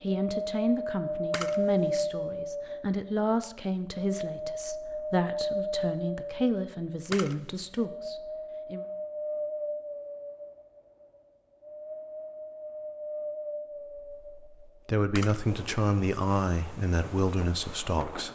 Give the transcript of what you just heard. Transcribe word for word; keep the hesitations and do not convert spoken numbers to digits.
He entertained the company with many stories, and at last came to his latest, that of turning the Caliph and Vizier into stools. In There would be nothing to charm the eye in that wilderness of stalks.